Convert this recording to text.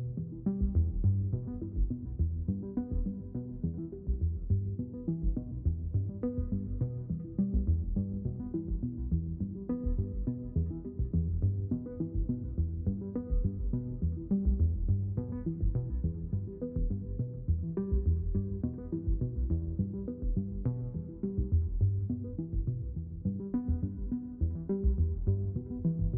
(no speech)